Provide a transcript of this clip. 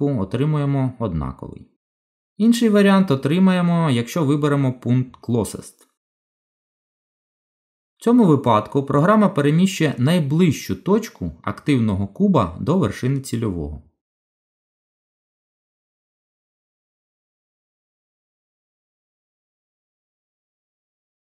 отримуємо однаковий. Інший варіант отримаємо, якщо виберемо пункт Closest. В цьому випадку програма переміщує найближчу точку активного куба до вершини цільового.